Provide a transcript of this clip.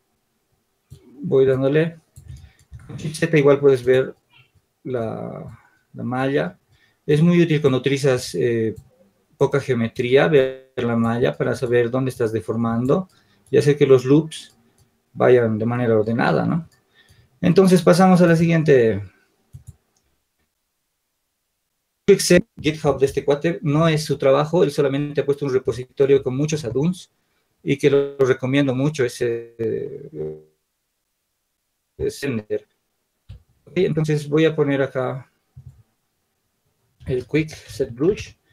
Voy dándole. Z igual puedes ver la malla. Es muy útil cuando utilizas poca geometría, ver la malla para saber dónde estás deformando y hacer que los loops vayan de manera ordenada, ¿no? Entonces pasamos a la siguiente. GitHub de este cuate no es su trabajo, él solamente ha puesto un repositorio con muchos add-ons y que lo recomiendo mucho, es Sender. Okay, entonces voy a poner acá el Quick Set Brush.